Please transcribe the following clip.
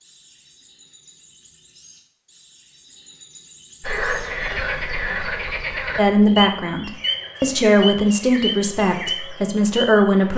In the background. His chair with instinctive respect as Mr. Irwin approached.